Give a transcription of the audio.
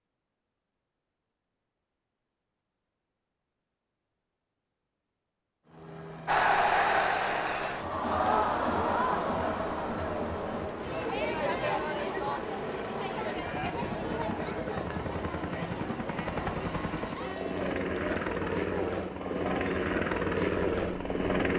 (no speech)